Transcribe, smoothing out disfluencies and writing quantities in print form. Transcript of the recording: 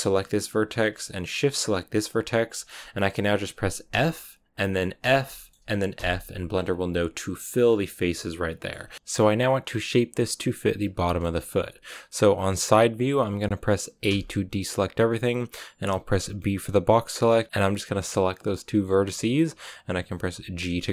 select this vertex and shift select this vertex, and I can now just press F and then F and then F, and Blender will know to fill the faces right there. So I now want to shape this to fit the bottom of the foot. So on side view, I'm going to press A to deselect everything, and I'll press B for the box select, and I'm just going to select those two vertices, and I can press G to